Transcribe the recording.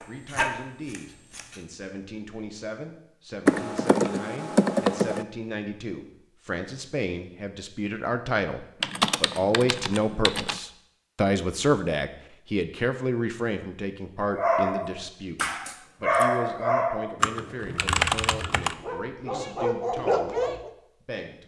3 times indeed, in 1727, 1779, and 1792. France and Spain have disputed our title, but always to no purpose. Ties with Servadac, he had carefully refrained from taking part in the dispute, but he was on the point of interfering when the colonel, in a greatly subdued tone, begged